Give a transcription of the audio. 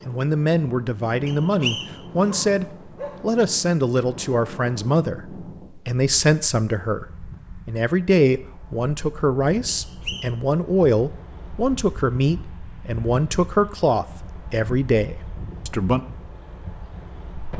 And when the men were dividing the money, one said, "Let us send a little to our friend's mother." And they sent some to her. And every day one took her rice, and one oil, one took her meat, and one took her cloth every day. Mr. Bunt.